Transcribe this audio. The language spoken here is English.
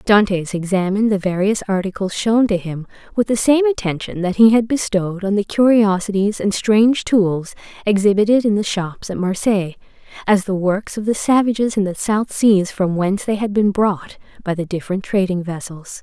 Dantes examined the various articles shown to him with the same attention that he had bestowed on the curiosities and strange tools exhibited in the shops at Marseilles, as the works of the savages in the South Seas from whence they had been brought by the different trading vessels.